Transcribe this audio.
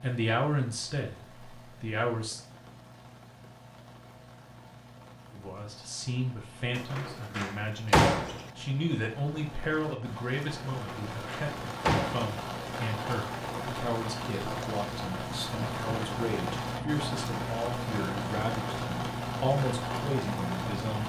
And the hour instead, the hours was seen but phantoms of the imagination. She knew that only peril of the gravest moment would have kept her phone and her. The coward's kid walked him, and the coward's rage, fiercest of all fury, ravaged him, almost poisoning his own